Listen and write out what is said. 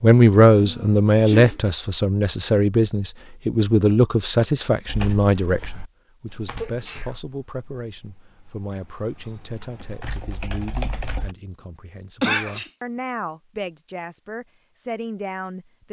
When we rose and the mayor left us for some necessary business, it was with a look of satisfaction in my direction, which was the best possible preparation for my approaching tete-a-tete with his moody and incomprehensible wife. "Now," begged Jasper, setting down